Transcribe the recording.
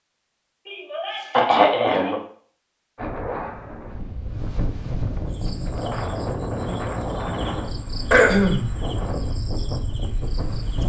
(no speech)